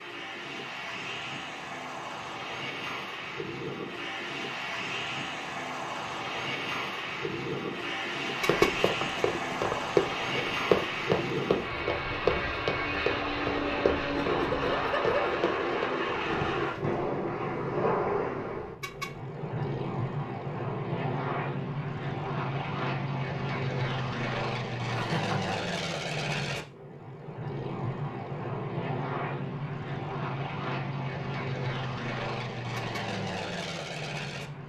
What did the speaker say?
(no speech)